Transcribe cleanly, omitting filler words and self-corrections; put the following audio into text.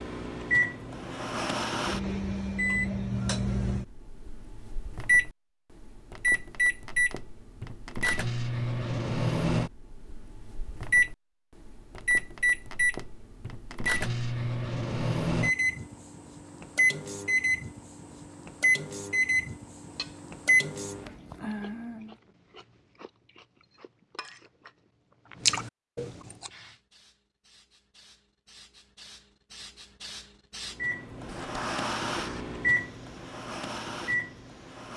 (no speech)